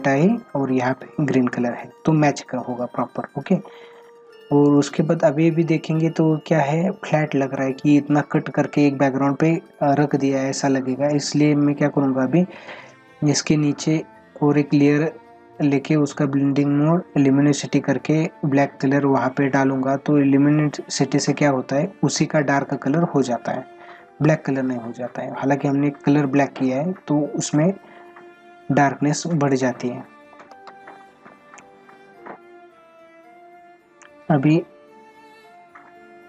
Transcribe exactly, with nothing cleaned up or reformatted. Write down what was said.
है और यहाँ पे ग्रीन कलर है, तो मैच का होगा प्रॉपर। ओके, और उसके बाद अभी भी देखेंगे तो क्या है, फ्लैट लग रहा है कि इतना कट करके एक बैकग्राउंड पे रख दिया है ऐसा लगेगा। इसलिए मैं क्या करूँगा, अभी इसके नीचे और एक लेयर लेके उसका ब्लेंडिंग मोड इल्यूमिनेसिटी करके ब्लैक कलर वहाँ पे डालूंगा, तो इल्यूमिनेसिटी से क्या होता है, उसी का डार्क कलर हो जाता है, ब्लैक कलर नहीं हो जाता है। हालांकि हमने कलर ब्लैक किया है तो उसमें डार्कनेस बढ़ जाती है। अभी